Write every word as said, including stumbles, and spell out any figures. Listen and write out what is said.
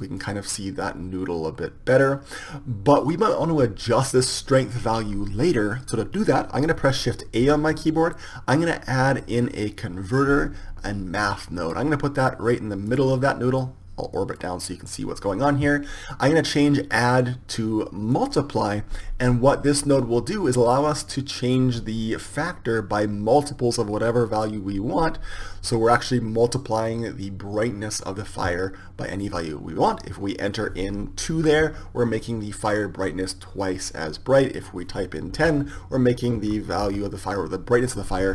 we can kind of see that noodle a bit better, but we might want to adjust this strength value later. So to do that, I'm going to press Shift A on my keyboard. I'm going to add in a converter and math node. I'm going to put that right in the middle of that noodle. I'll orbit down so you can see what's going on here. I'm going to change add to multiply, and what this node will do is allow us to change the factor by multiples of whatever value we want. So we're actually multiplying the brightness of the fire by any value we want. If we enter in two there, we're making the fire brightness twice as bright. If we type in ten, we're making the value of the fire, or the brightness of the fire,